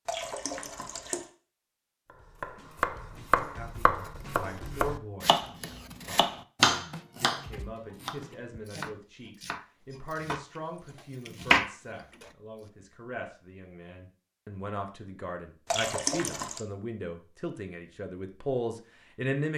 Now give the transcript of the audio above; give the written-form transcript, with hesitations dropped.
My poor boy came up and kissed Esmond on both cheeks, imparting a strong perfume of burnt sack, along with his caress for the young man, and went off to the garden. I could see them from the window, tilting at each other with poles in a mimic